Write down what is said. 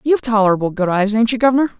You've tolerable good eyes, ain't you, Governor?